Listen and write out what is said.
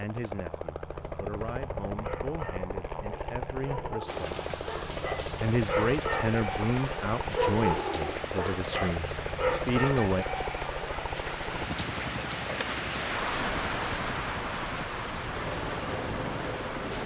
and his nephew would arrive home full-handed in every respect, and his great tenor boomed out joyously over the stream, speeding away.